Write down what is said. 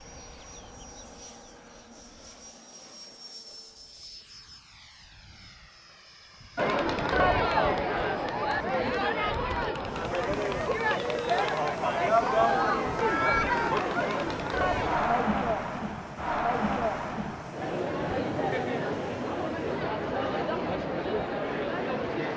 (no speech)